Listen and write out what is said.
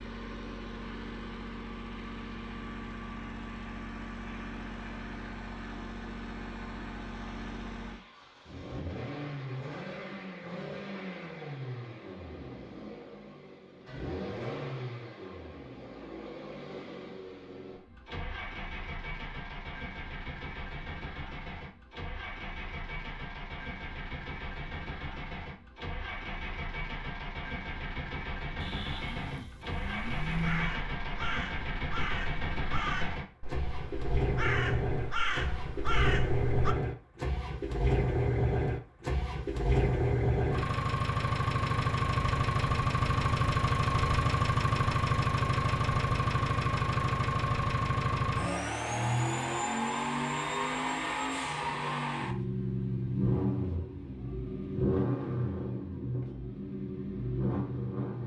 (no speech)